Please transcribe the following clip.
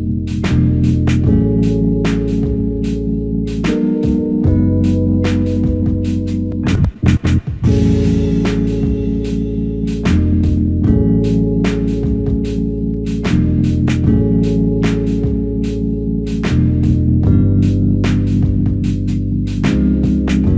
(no speech)